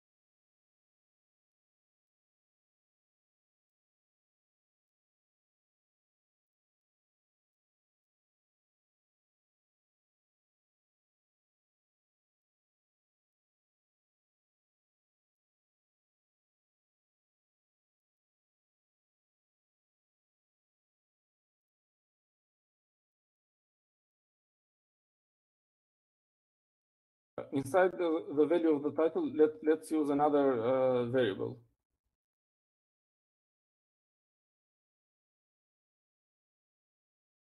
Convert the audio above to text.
Inside the value of the title, let's use another variable.